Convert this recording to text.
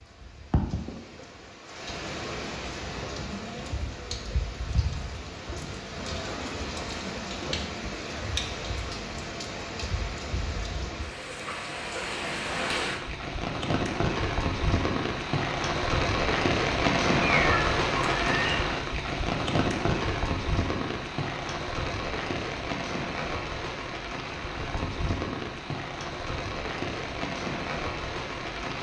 (no speech)